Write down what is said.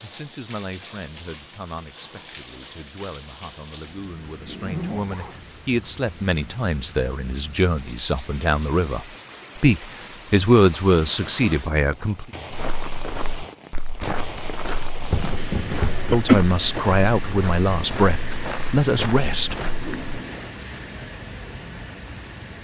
Since his Malay friend had come unexpectedly to dwell in the hut on the lagoon with a strange woman, he had slept many times there in his journeys up and down the river. Speak! His words were succeeded by a complete... I must cry out with my last breath, let us rest.